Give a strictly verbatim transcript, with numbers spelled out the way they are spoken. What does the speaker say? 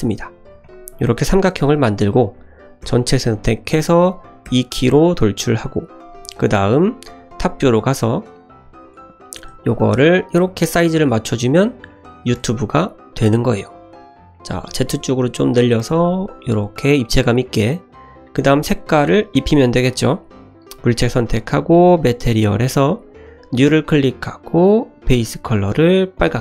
뜹니다. 이렇게 삼각형을 만들고 전체 선택해서 이 키로 돌출하고 그 다음 탑뷰로 가서 요거를 이렇게 사이즈를 맞춰주면 유튜브가 되는 거예요. 자, Z 쪽으로 좀 늘려서 이렇게 입체감 있게 그 다음 색깔을 입히면 되겠죠. 물체 선택하고 매테리얼에서 뉴를 클릭하고 베이스 컬러를